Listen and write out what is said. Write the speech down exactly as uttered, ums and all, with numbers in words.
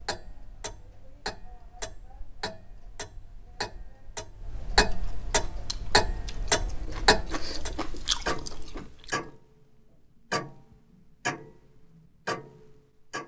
(no speech)